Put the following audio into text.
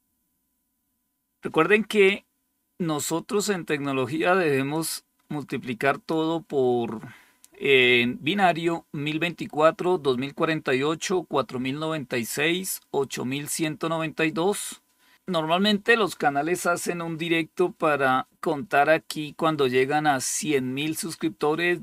Recuerden que nosotros en tecnología debemos multiplicar todo por binario: 1024, 2048, 4096, 8192. Normalmente los canales hacen un directo para contar aquí cuando llegan a 100.000 suscriptores,